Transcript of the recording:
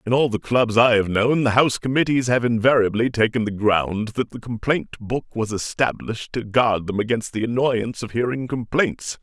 In all the clubs I have known, the house committees have invariably taken the ground that the complaint book was established to guard them against the annoyance of hearing complaints.